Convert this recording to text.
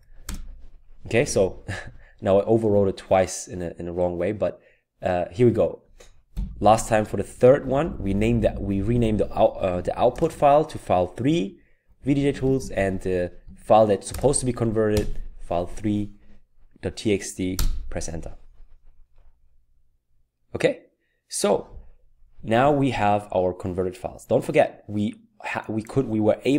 Okay, so now I overwrote it twice in a wrong way, but here we go. Last time for the third one, we renamed the output file to file 3 VDJ tools, and the file that's supposed to be converted, file 3.txt, press enter. Okay, so now we have our converted files. Don't forget, we were able